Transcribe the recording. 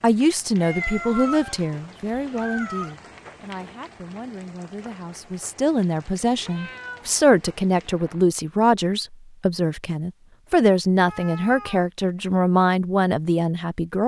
I used to know the people who lived here very well indeed, and I had been wondering whether the house was still in their possession. Absurd to connect her with Lucy Rogers, observed Kenneth, for there's nothing in her character to remind one of the unhappy girl.